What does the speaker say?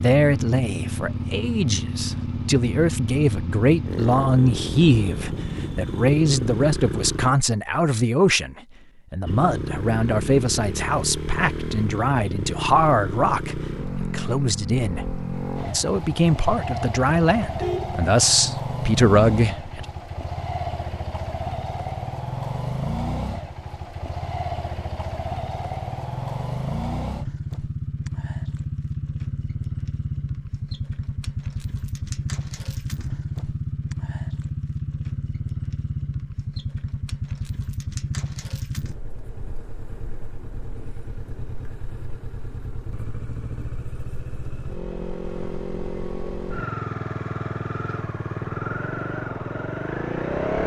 There it lay for ages, till the earth gave a great long heave that raised the rest of Wisconsin out of the ocean, and the mud around our Favosite's house packed and dried into hard rock and closed it in. And so it became part of the dry land. And thus, Peter Rugg